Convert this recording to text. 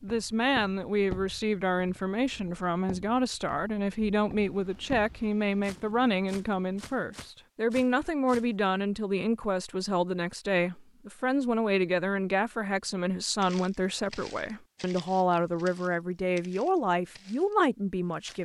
This man that we have received our information from has got to start, and if he don't meet with a check, he may make the running and come in first. There being nothing more to be done until the inquest was held the next day, the friends went away together, and Gaffer Hexam and his son went their separate way. And to haul out of the river every day of your life, you mightn't be much given